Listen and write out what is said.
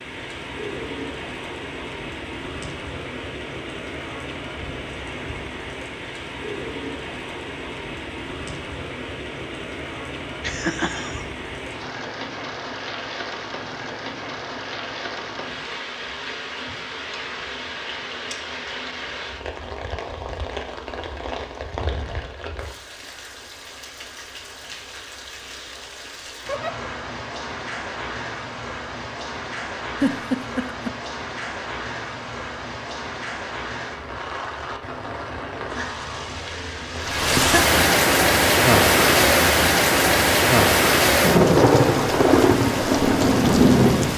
(no speech)